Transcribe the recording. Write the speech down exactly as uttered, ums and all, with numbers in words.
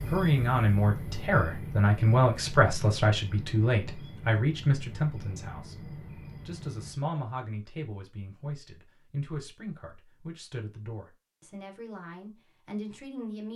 hurrying on in more terror than I can well express, lest I should be too late, I reached Mister Templeton's house, just as a small mahogany table was being hoisted into a spring cart which stood at the door. In every line, and entreating the immediate